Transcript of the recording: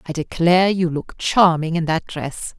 I declare you look charming in that dress."